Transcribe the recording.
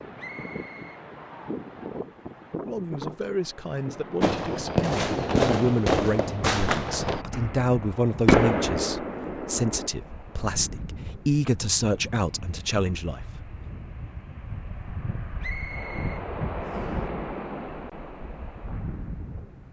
Longings of various kinds that one should expect. A woman of great intelligence, but endowed with one of those natures, sensitive, plastic, eager to search out and to challenge life.